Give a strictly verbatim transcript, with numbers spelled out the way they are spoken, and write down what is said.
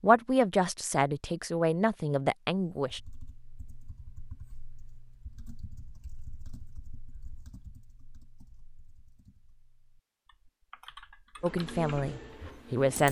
What we have just said takes away nothing of the anguish. Broken family. He was sent